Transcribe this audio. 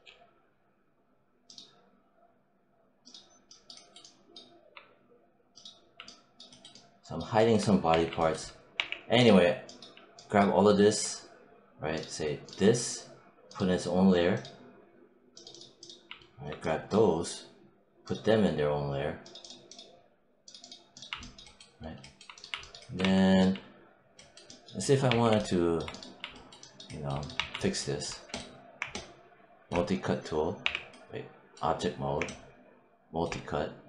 So I'm hiding some body parts. Anyway, grab all of this, right? Say this, put in its own layer. Right, grab those, put them in their own layer. Right. Then let's see if I wanted to, fix this. Multi-cut tool. Wait, object mode, multi-cut.